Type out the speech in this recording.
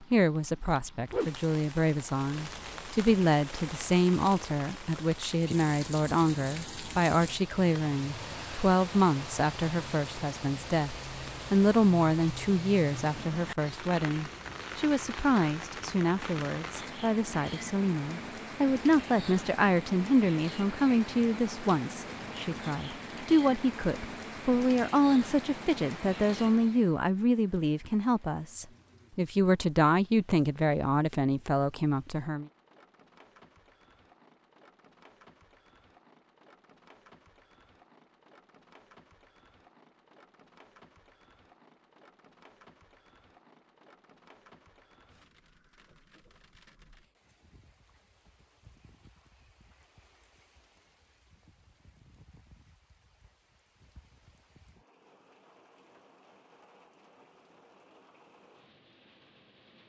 Here was a prospect for Julia Brabazon, to be led to the same altar at which she had married Lord Ongar, by Archie Clavering, 12 months after her first husband's death, and little more than 2 years after her first wedding. She was surprised, soon afterwards, by the sight of Selina. "I would not let Mr. Ireton hinder me from coming to you this once," she cried, "do what he could; for we are all in such a fidget that there's only you I really believe can help us." "If you were to die, you'd think it very odd if any fellow came up to her."